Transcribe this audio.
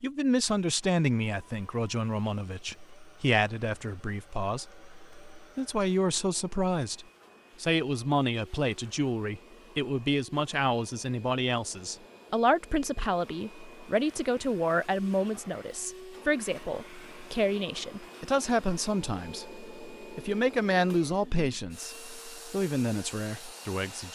You've been misunderstanding me, I think, Rođen Romanovich, he added after a brief pause. That's why you are so surprised. Say it was money or plate or jewelry. It would be as much ours as anybody else's. A large principality, ready to go to war at a moment's notice. For example, Carrie Nation. It does happen sometimes. If you make a man lose all patience, though even then it's rare.